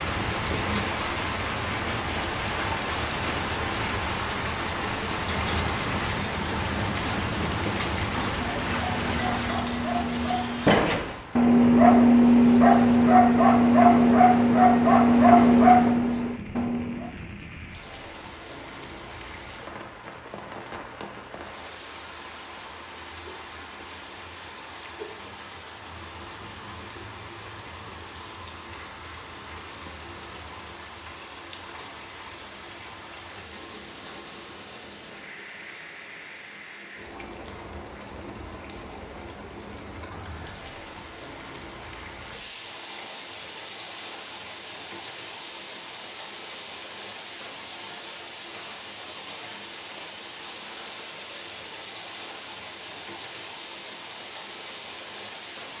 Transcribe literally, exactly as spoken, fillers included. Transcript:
(no speech)